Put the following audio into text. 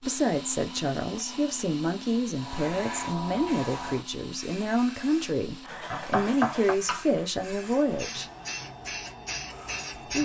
"Besides," said Charles, "you have seen monkeys and parrots and many other creatures in their own country, and many curious fish on your voyage."